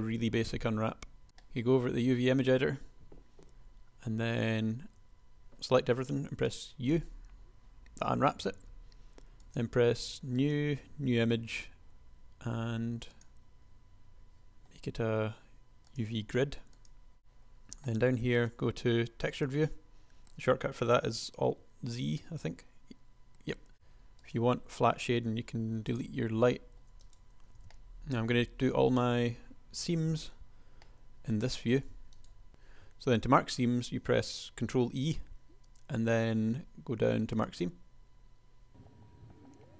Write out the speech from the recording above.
really basic unwrap. You go over to the UV image editor and then select everything and press U. That unwraps it. Then press new image and make it a UV grid. Then down here go to textured view. The shortcut for that is Alt-Z, I think. Yep. If you want flat shading, you can delete your light. Now I'm going to do all my seams in this view. So then to mark seams, you press Ctrl E and then go down to mark seam.